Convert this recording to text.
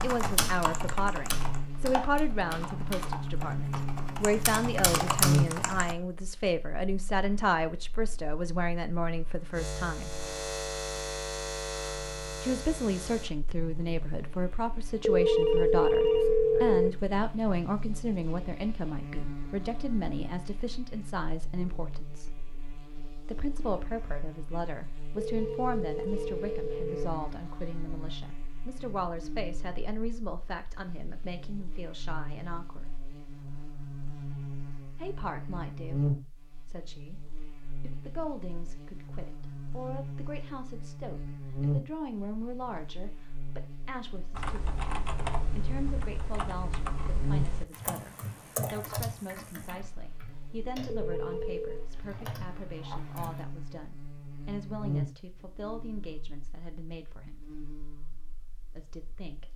It was his hour for pottering, so he pottered round to the postage department, where he found the Earl returning and eyeing with disfavor a new satin tie which Bristow was wearing that morning for the first time. She was busily searching through the neighborhood for a proper situation for her daughter, and, without knowing or considering what their income might be, rejected many as deficient in size and importance. The principal purport of his letter was to inform them that Mr. Wickham had resolved on quitting the militia. Mr. Waller's face had the unreasonable effect on him of making him feel shy and awkward. "A part might do," said she, "if the Goldings could quit it, or if the great house at Stoke, if the drawing-room were larger, but Ashworth is too much." In terms of grateful acknowledgment for the kindness of his brother, though expressed most concisely, he then delivered on paper his perfect approbation of all that was done, and his willingness to fulfill the engagements that had been made for him. As did think